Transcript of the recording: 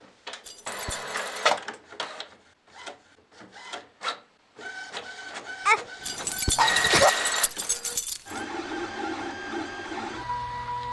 (no speech)